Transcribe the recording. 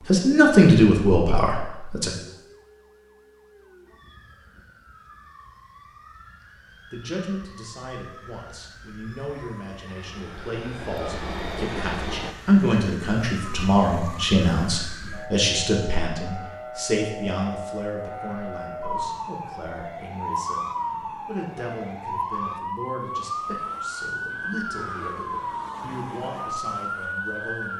It has nothing to do with willpower. That's it. The judgment to decide at once when you know your imagination will play you false can package. I'm going to the country for tomorrow, she announced, as she stood panting, safe beyond the flare of the corner lamppost. Oh, Clara, Amory said, what a devil you could have been if the Lord had just ever so little the other way. You would walk beside her and revel in